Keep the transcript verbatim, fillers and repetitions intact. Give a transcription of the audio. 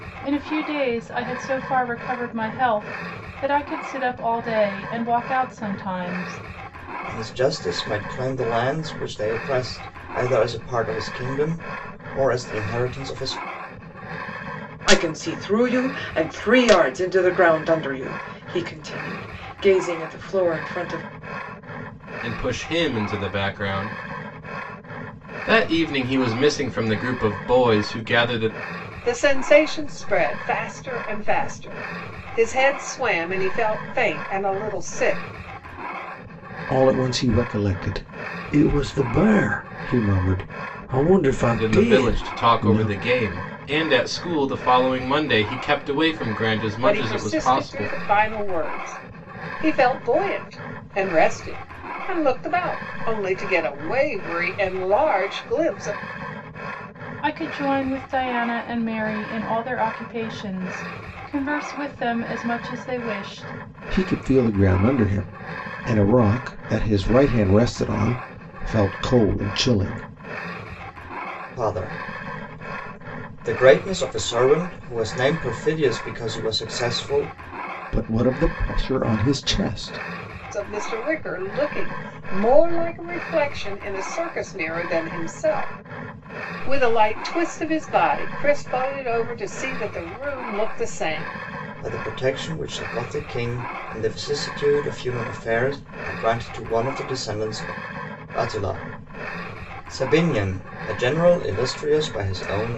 In a few days I had so far recovered my health that I could sit up all day and walk out sometimes. This justice might claim the lands which they oppressed, either as a part of his kingdom or as the inheritance of his... I can see through you and three yards into the ground under you, he continued, gazing at the floor in front of... and push him into the background. That evening he was missing from the group of boys who gathered at... The sensation spread faster and faster. His head swam and he felt faint and a little sick. All at once he recollected. It was the bear, he murmured. I wonder if I did. In the village to talk over no. the game. And at school the following Monday he kept away from Grant as much as it was possible. Through the final words. He felt buoyant and rested and looked about, only to get a wavery, enlarged glimpse of... I could join with Diana and Mary in all their occupations, converse with them as much as they wished. He could feel the ground under him, and a rock that his right hand rested on felt cold and chilling. Father, the greatness of a servant who was named perfidious because he was successful. But what of the pressure on his chest? Of Mister Wicker looking more like a reflection in a circus mirror than himself. With a light twist of his body, Chris folded over to see that the room looked the same. By the protection which the Gothic king and the vicissitude of human affairs had granted to one of the descendants of Attila, Sabinian, a general illustrious by his own